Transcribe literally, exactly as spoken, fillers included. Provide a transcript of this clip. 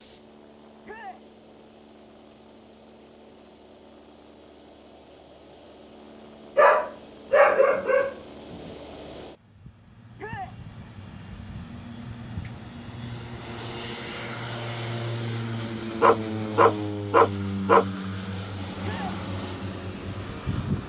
(no speech)